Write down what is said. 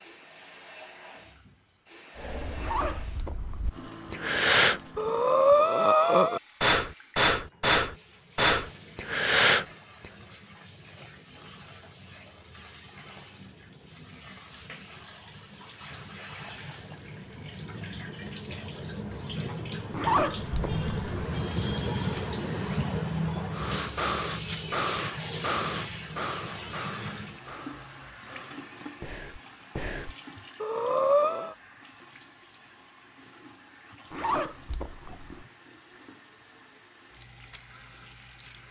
(no speech)